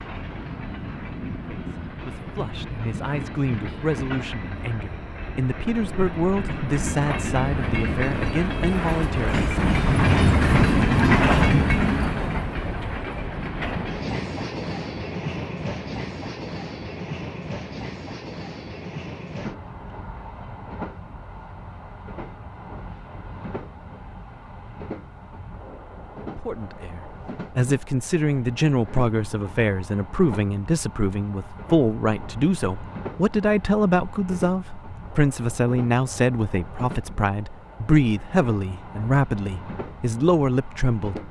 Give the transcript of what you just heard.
was flushed and his eyes gleamed with resolution and anger. In the Petersburg world, this sad side of the affair again involuntarily important air, as if considering the general progress of affairs and approving and disapproving with full right to do so. What did I tell about Kutuzov? Prince Vasily now said with a prophet's pride, breathed heavily and rapidly. His lower lip trembled.